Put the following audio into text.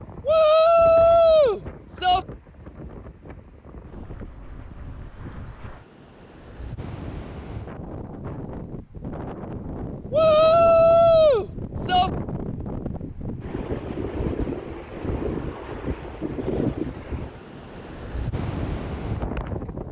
Woo! So